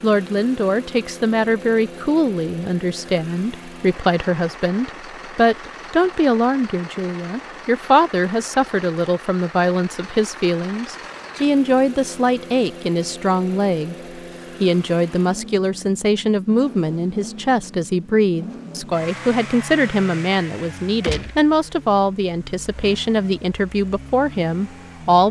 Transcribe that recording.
"Lord Lindor takes the matter very coolly, understand," replied her husband. "But don't be alarmed, dear Julia. Your father has suffered a little from the violence of his feelings. He enjoyed the slight ache in his strong leg. He enjoyed the muscular sensation of movement in his chest as he breathed," Skoy, who had considered him a man that was needed, and most of all the anticipation of the interview before him, all